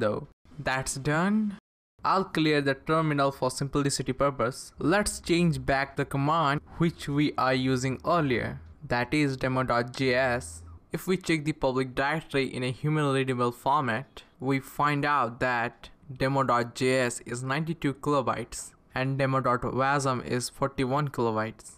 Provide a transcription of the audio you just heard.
though. That's done. I'll clear the terminal for simplicity purpose. Let's change back the command which we are using earlier, that is demo.js. If we check the public directory in a human readable format, we find out that demo.js is 92 kilobytes and demo.wasm is 41 kilobytes.